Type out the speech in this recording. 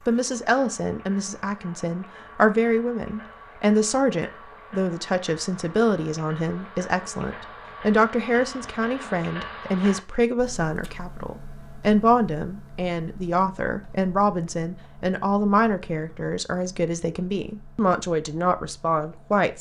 But Mrs. Ellison and Mrs. Atkinson are very women, and the sergeant, though the touch of sensibility is on him, is excellent, and Dr. Harrison's county friend and his prig of a son are capital, and Bondum, and the author, and Robinson, and all the minor characters are as good as they can be. Mountjoy did not respond quite